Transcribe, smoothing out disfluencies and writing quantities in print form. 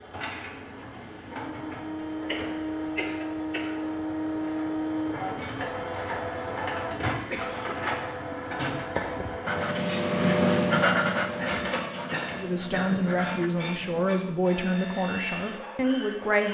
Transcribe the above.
The stones and refuse on the shore as the boy turned the corner sharp. With gray